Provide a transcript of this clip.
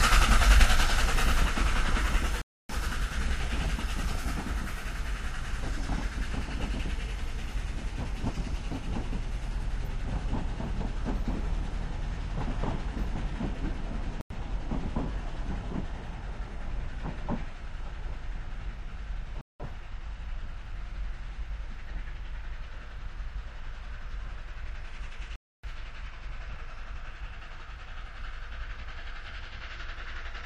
(no speech)